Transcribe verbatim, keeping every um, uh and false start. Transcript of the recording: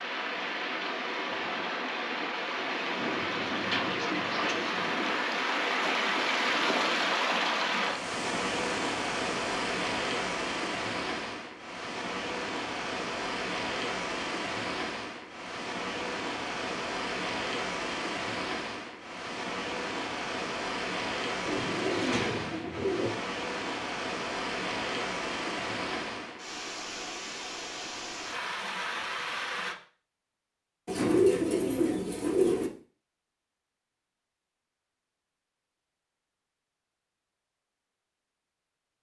(no speech)